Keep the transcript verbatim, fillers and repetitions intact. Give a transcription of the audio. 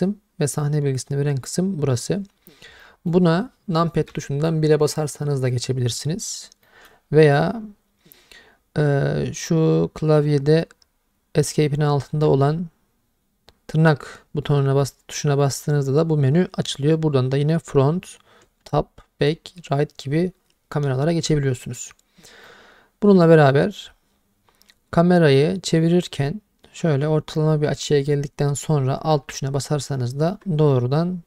çıktım ve sahne bilgisini veren kısım burası. Buna numpad tuşundan bire basarsanız da geçebilirsiniz. Veya e, şu klavyede Escape'in altında olan tırnak butonuna bas, tuşuna bastığınızda da bu menü açılıyor. Buradan da yine front, top, back, right gibi kameralara geçebiliyorsunuz. Bununla beraber kamerayı çevirirken şöyle ortalama bir açıya geldikten sonra alt tuşuna basarsanız da doğrudan